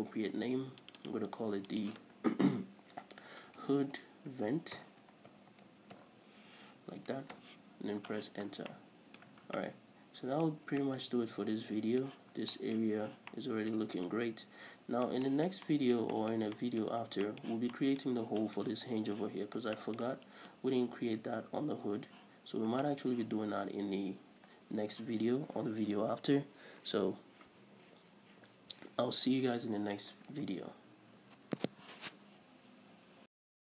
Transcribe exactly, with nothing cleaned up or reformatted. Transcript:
appropriate name. I'm going to call it the hood vent, like that, and then press enter. Alright, so that will pretty much do it for this video. This area is already looking great. Now in the next video, or in a video after, we'll be creating the hole for this hinge over here, because I forgot we didn't create that on the hood. So we might actually be doing that in the next video, or the video after. So I'll see you guys in the next video.